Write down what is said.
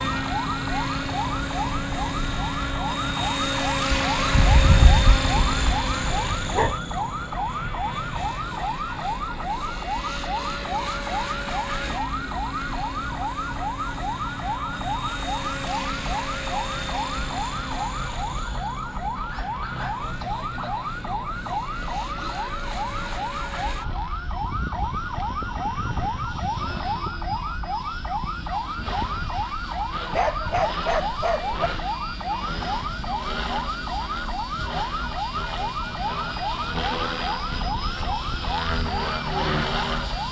(no speech)